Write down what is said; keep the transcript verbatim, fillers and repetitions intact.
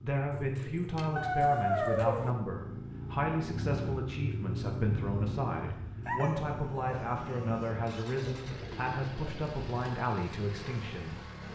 There have been futile experiments without number. Highly successful achievements have been thrown aside. One type of life after another has arisen and has pushed up a blind alley to extinction.